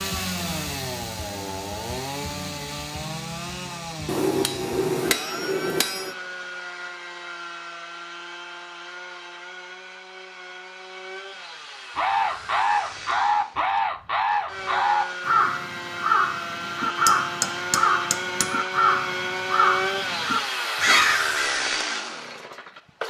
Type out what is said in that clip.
(no speech)